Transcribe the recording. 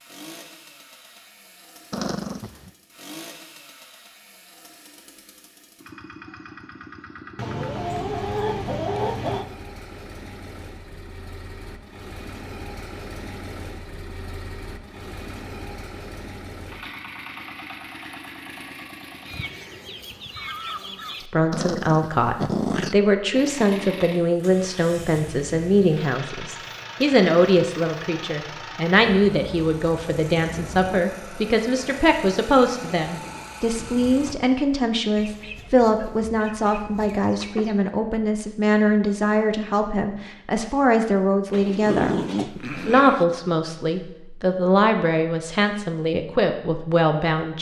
Bronson Alcott. They were true sons of the New England stone fences and meeting houses. He's an odious little creature, and I knew that he would go for the dance and supper, because Mr. Peck was opposed to them. Displeased and contemptuous, Philip was not softened by Guy's freedom and openness of manner and desire to help him as far as their roads lay together. Novels mostly, though the library was handsomely equipped with well-bound